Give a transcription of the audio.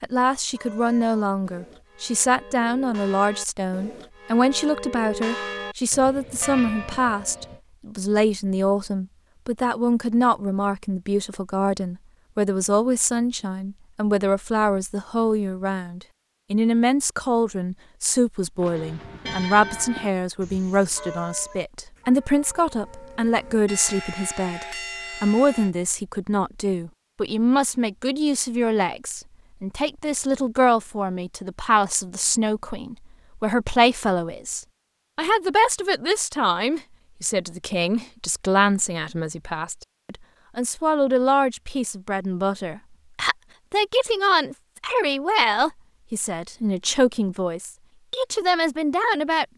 At last she could run no longer. She sat down on a large stone, and when she looked about her, she saw that the summer had passed. It was late in the autumn, but that one could not remark in the beautiful garden, where there was always sunshine, and where there were flowers the whole year round. In an immense cauldron, soup was boiling, and rabbits and hares were being roasted on a spit. And the prince got up and let Gerda sleep in his bed, and more than this he could not do. "But you must make good use of your legs, and take this little girl for me to the palace of the Snow Queen, where her playfellow is." "I had the best of it this time," he said to the king, just glancing at him as he passed, and swallowed a large piece of bread and butter. "They're getting on very well," he said in a choking voice. "Each of them has been down about